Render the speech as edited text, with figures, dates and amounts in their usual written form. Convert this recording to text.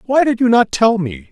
Why did you not tell me?